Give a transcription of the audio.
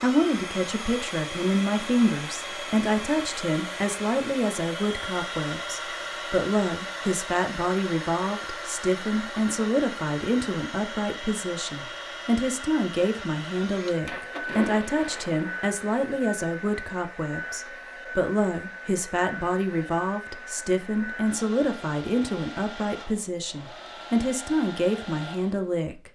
I wanted to catch a picture of him in my fingers, and I touched him as lightly as I would cobwebs. But lo, his fat body revolved, stiffened, and solidified into an upright position, and his tongue gave my hand a lick, and I touched him as lightly as I would cobwebs. But lo, his fat body revolved, stiffened, and solidified into an upright position, and his tongue gave my hand a lick,